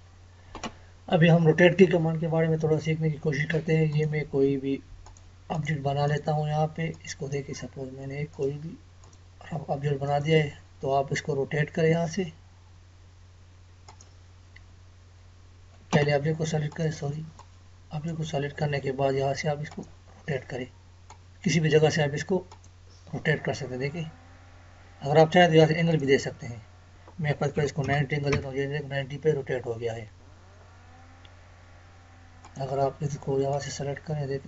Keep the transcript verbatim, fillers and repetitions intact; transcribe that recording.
अभी हम रोटेट की कमांड के बारे में थोड़ा सीखने की कोशिश करते हैं। ये मैं कोई भी ऑब्जेक्ट बना लेता हूँ यहाँ पे। इसको देखिए, सपोज मैंने एक कोई भी ऑब्जेक्ट बना दिया है, तो आप इसको रोटेट करें। यहाँ से पहले ऑब्जेक्ट को सेलेक्ट करें, सॉरी ऑब्जेक्ट को सेलेक्ट करने के बाद यहाँ से आप इसको रोटेट करें। किसी भी जगह से आप इसको रोटेट कर सकते हैं। देखिए, अगर आप चाहें तो यहाँ से एंगल भी दे सकते हैं। मैं फर्स्ट पर इसको नाइन्टी एंगल देता हूँ, ये नाइन्टी पे रोटेट हो गया है। अगर आप इसको यहाँ से सेलेक्ट करें, देखिए